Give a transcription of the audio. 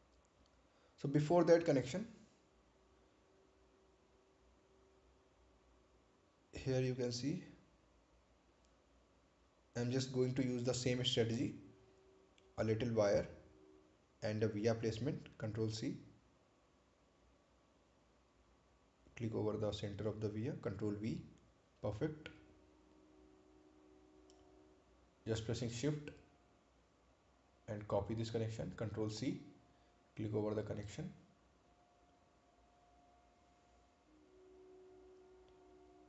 So before that connection, here you can see I'm just going to use the same strategy, a little wire and a via placement, Ctrl C, click over the center of the via, Ctrl V, perfect. Just pressing Shift and copy this connection, Ctrl C, click over the connection,